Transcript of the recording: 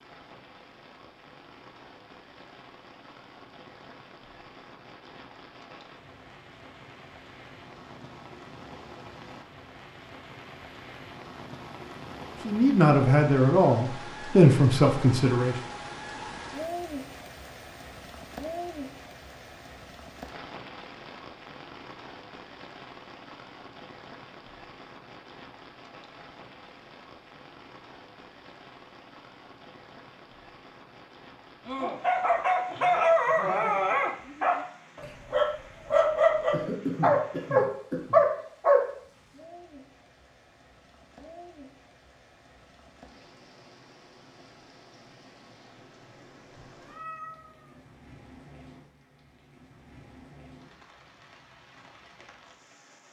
She need not have had there at all been from self-consideration.